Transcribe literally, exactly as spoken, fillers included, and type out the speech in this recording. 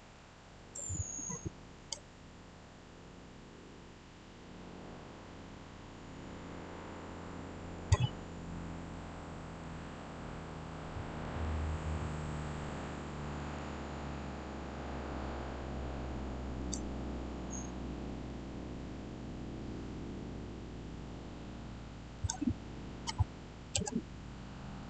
(no speech)